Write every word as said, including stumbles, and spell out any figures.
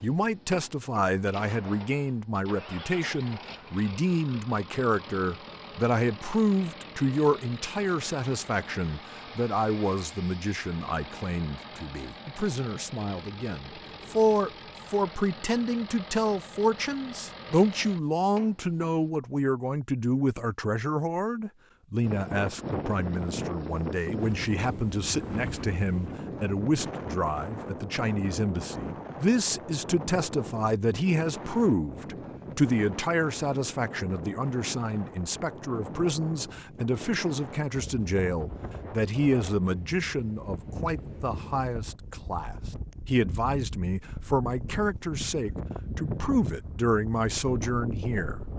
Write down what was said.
You might testify that I had regained my reputation, redeemed my character, that I had proved to your entire satisfaction that I was the magician I claimed to be. The prisoner smiled again. For, for pretending to tell fortunes? Don't you long to know what we are going to do with our treasure hoard? Lena asked the Prime Minister one day when she happened to sit next to him at a whist drive at the Chinese embassy. This is to testify that he has proved, to the entire satisfaction of the undersigned Inspector of Prisons and officials of Canterstone Jail, that he is a magician of quite the highest class. He advised me, for my character's sake, to prove it during my sojourn here.